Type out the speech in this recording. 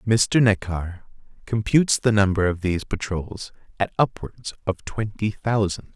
Mr. Neckar computes the number of these patrols at upwards of 20,000.